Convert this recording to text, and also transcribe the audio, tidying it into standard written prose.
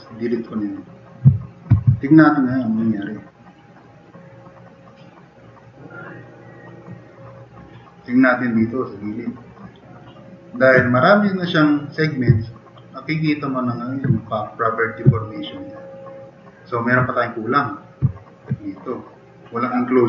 delete ko na yun. Tignan natin ngayon ang nangyari. Tignan natin dito sa gilid. Dahil marami na siyang segments, nakikita mo na ngayon yung property formation niya. So, meron pa tayong kulang dito. Walang enclosure.